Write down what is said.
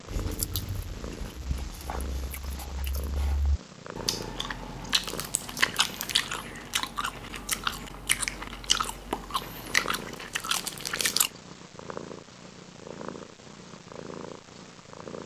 (no speech)